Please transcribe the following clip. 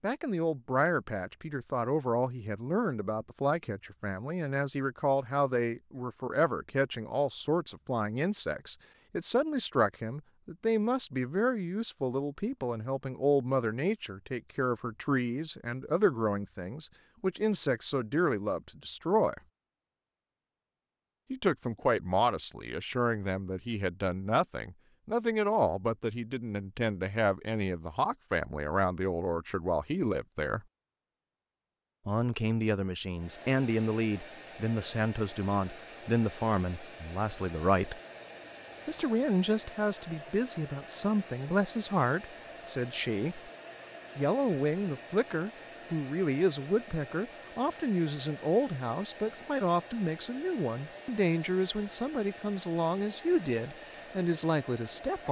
Back in the old briar patch, Peter thought over all he had learned about the flycatcher family, and as he recalled how they were forever catching all sorts of flying insects, it suddenly struck him that they must be very useful little people in helping Old Mother Nature take care of her trees and other growing things which insects so dearly love to destroy. He took them quite modestly, assuring them that he had done nothing at all, but that he didn't intend to have any of the Hawk family around the old orchard while he lived there. On came the other machines, Andy in the lead, then the Santos Dumont, then the Farman, and lastly the Wright. "Mr. Wren just has to be busy about something, bless his heart," said she. "Yellow Wing the Flicker, who really is a woodpecker, often uses an old house, but quite often makes a new one. The danger is when somebody comes along as you did, and is likely to step